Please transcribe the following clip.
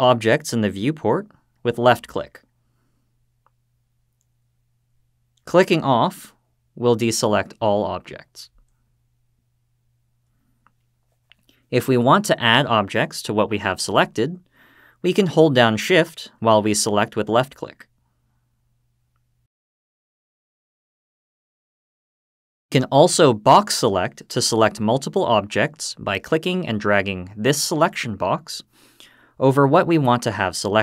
objects in the viewport with left click. Clicking off will deselect all objects. If we want to add objects to what we have selected, we can hold down Shift while we select with left click. You can also box select to select multiple objects by clicking and dragging this selection box over what we want to have selected.